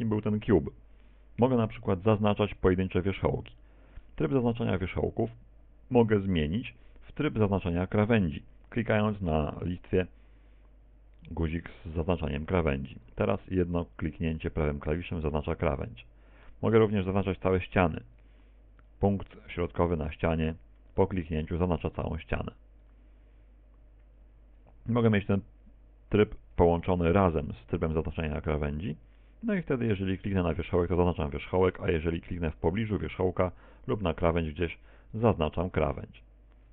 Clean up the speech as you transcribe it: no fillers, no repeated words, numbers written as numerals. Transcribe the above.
kim był ten cube. Mogę na przykład zaznaczać pojedyncze wierzchołki. Tryb zaznaczania wierzchołków mogę zmienić w tryb zaznaczania krawędzi, klikając na listwie guzik z zaznaczaniem krawędzi. Teraz jedno kliknięcie prawym klawiszem zaznacza krawędź. Mogę również zaznaczać całe ściany. Punkt środkowy na ścianie po kliknięciu zaznacza całą ścianę. Mogę mieć ten tryb połączony razem z trybem zaznaczania krawędzi. No i wtedy, jeżeli kliknę na wierzchołek, to zaznaczam wierzchołek, a jeżeli kliknę w pobliżu wierzchołka lub na krawędź gdzieś, zaznaczam krawędź.